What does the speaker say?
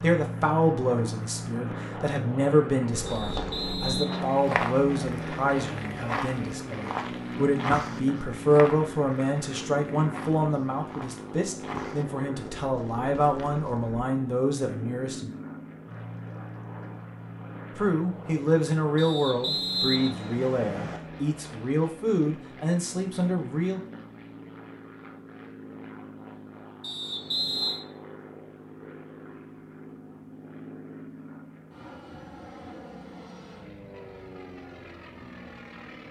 They are the foul blows of the Spirit that have never been disbarred, as the foul blows of the prize ring have been disbarred. Would it not be preferable for a man to strike one full on the mouth with his fist than for him to tell a lie about one or malign those that are nearest him? True, he lives in a real world, breathes real air, eats real food, and then sleeps under real...